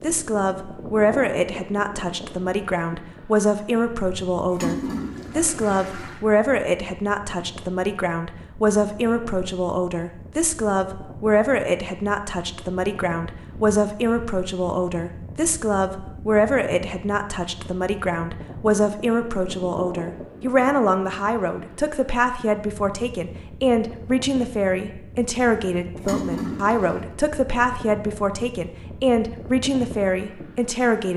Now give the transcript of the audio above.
This glove, wherever it had not touched the muddy ground, was of irreproachable odor. This glove, wherever it had not touched the muddy ground, was of irreproachable odor. This glove, wherever it had not touched the muddy ground, was of irreproachable odor. This glove, wherever it had not touched the muddy ground, was of irreproachable odor. He ran along the high road, took the path he had before taken, and, reaching the ferry, interrogated the boatman. High road, took the path he had before taken, and, reaching the ferry, interrogated